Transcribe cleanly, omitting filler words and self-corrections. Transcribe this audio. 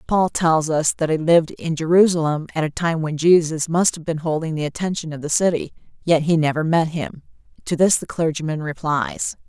Paul tells us that he lived in Jerusalem at a time when Jesus must have been holding the attention of the city, yet he never met him. To this the clergyman replies,